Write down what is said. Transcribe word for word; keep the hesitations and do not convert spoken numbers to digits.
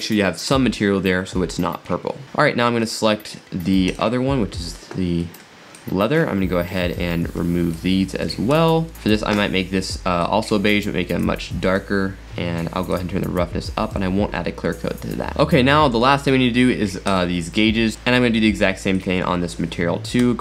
So you have some material there so it's not purple. All right, now I'm gonna select the other one, which is the leather. I'm gonna go ahead and remove these as well. For this, I might make this uh, also beige, but make it much darker, and I'll go ahead and turn the roughness up, and I won't add a clear coat to that. Okay, now the last thing we need to do is uh, these gauges, and I'm gonna do the exact same thing on this material too.